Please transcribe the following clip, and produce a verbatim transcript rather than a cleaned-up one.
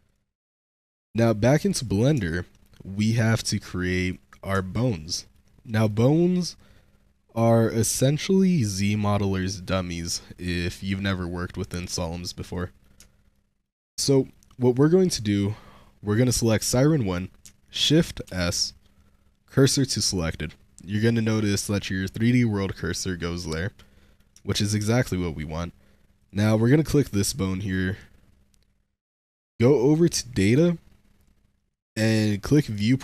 Now back into Blender, we have to create our bones. Now bones are essentially Z-Modeler's dummies if you've never worked within Solums before. So what we're going to do, we're going to select Siren one, Shift S, cursor to selected. You're going to notice that your three D world cursor goes there, which is exactly what we want. Now we're going to click this bone here, go over to data, and click view